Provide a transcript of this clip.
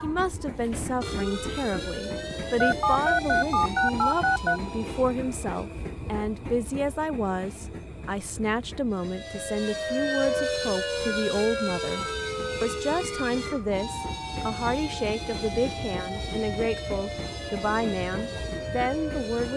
He must have been suffering terribly, but he thought of the women who loved him before himself, and busy as I was, I snatched a moment to send a few words of hope to the old mother. It was just time for this, a hearty shake of the big hand and a grateful "Goodbye, ma'am." Then the word